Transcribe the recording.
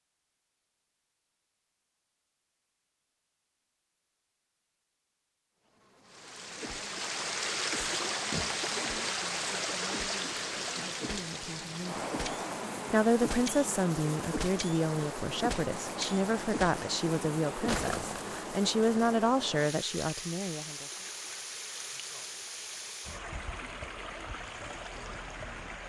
Now though the Princess Sunbeam appeared to be only a poor shepherdess, she never forgot that she was a real princess, and she was not at all sure that she ought to marry a humble shepherd.